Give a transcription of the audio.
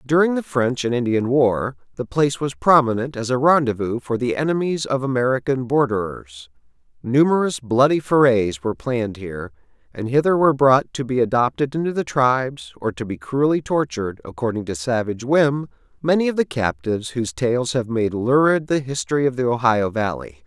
During the French and Indian War, the place was prominent as a rendezvous for the enemies of American borderers. Numerous bloody forays were planned here, and hither were brought to be adopted into the tribes or to be cruelly tortured according to savage whim many of the captives whose tales have made lurid the history of the Ohio Valley.